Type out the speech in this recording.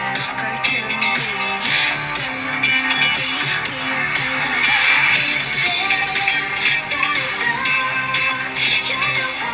(no speech)